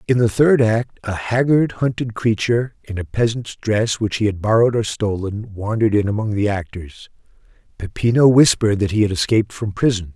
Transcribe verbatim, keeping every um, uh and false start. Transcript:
In the third act, a haggard, hunted creature in a peasant's dress which he had borrowed or stolen wandered in among the actors. Peppino whispered that he had escaped from prison.